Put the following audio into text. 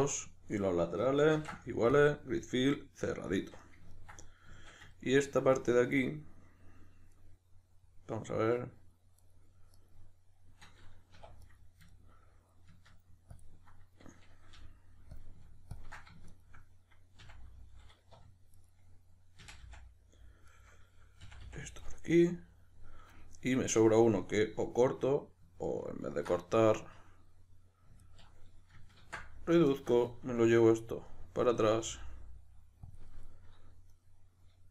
y los laterales iguales, grid fill cerradito. Y esta parte de aquí, vamos a ver, esto por aquí, y me sobra uno que o corto o en vez de cortar reduzco, me lo llevo esto para atrás